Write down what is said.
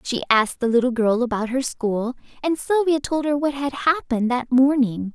She asked the little girl about her school, and Sylvia told her what had happened that morning.